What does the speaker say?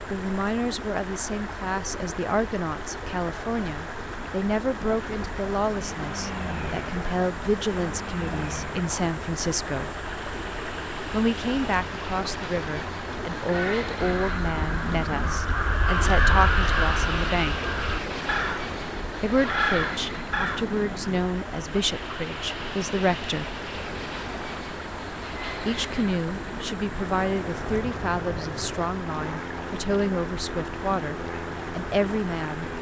though the miners were of the same class as the Argonauts of California, they never broke into the lawlessness that compelled vigilance committees in San Francisco. When we came back across the river, an old man met us and sat talking to us in the bank. Edward Cridge, afterwards known as Bishop Cridge, was the rector. Each canoe should be provided with 30 fathoms of strong line for towing over swift water, and every man